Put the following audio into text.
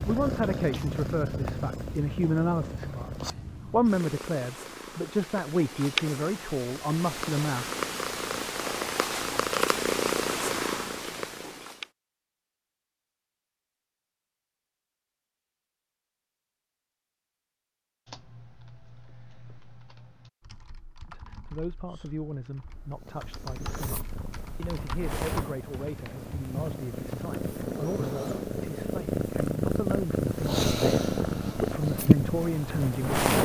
We once had occasion to refer to this fact in a human analysis class. One member declared that just that week he had seen a very tall, unmuscular mouse. To those parts of the organism not touched by the sun. He noted here that every great orator has been largely of this type, and also that his fame came not alone from the things he said, but from the stentorian tones in which he